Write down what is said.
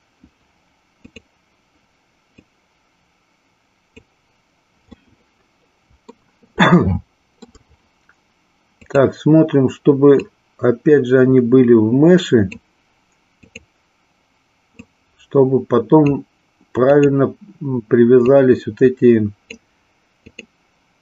Так, смотрим, чтобы опять же они были в меше, чтобы потом правильно привязались вот эти